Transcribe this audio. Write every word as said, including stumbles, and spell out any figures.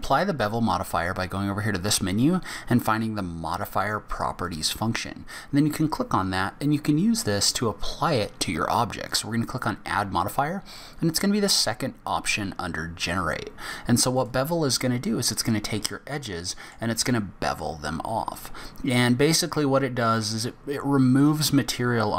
Apply the bevel modifier by going over here to this menu and finding the modifier properties function. And then you can click on that and you can use this to apply it to your object. So we're going to click on add modifier and it's going to be the second option under generate. And so what bevel is going to do is it's going to take your edges and it's going to bevel them off. And basically what it does is it, it removes material